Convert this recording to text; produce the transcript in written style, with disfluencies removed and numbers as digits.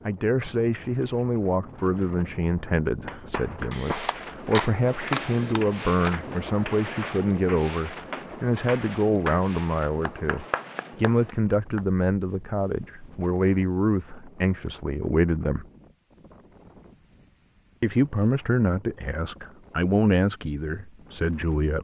"I dare say she has only walked further than she intended," said Gimlet. "Or perhaps she came to a burn, or someplace she couldn't get over, and has had to go round a mile or two." Gimlet conducted the men to the cottage, where Lady Ruth anxiously awaited them. "If you promised her not to ask, I won't ask either," said Juliet.